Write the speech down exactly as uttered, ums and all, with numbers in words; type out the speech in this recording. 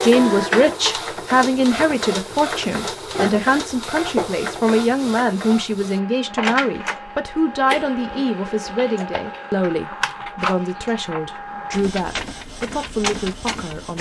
Jane was rich, having inherited a fortune and a handsome country place from a young man whom she was engaged to marry, but who died on the eve of his wedding day. Slowly, but on the threshold, drew back, a thoughtful little pucker on